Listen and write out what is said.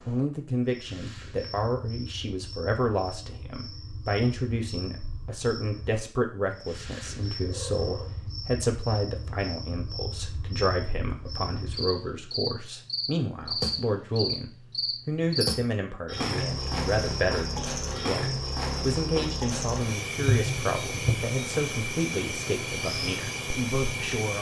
only the conviction that already she was forever lost to him, by introducing a certain desperate recklessness into his soul, had supplied the final impulse to drive him upon his rover's course. Meanwhile, Lord Julian, who knew the feminine part of humanity rather better than his wife, was engaged in solving a curious problem that had so completely escaped the Buccaneer. We both shore